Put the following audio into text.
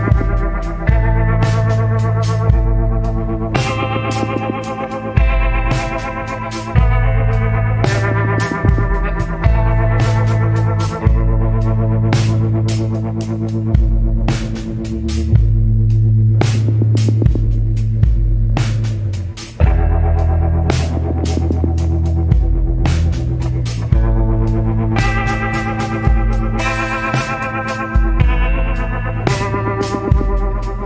(no speech)